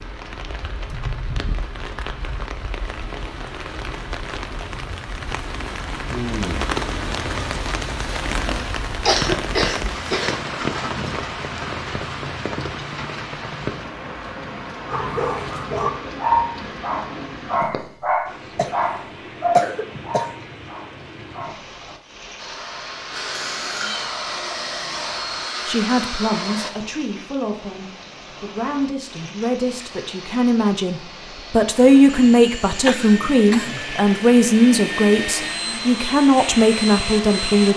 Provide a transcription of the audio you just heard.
She had plums, a tree full of them, the roundest and reddest that you can imagine. But though you can make butter from cream and raisins of grapes, you cannot make an apple dumpling with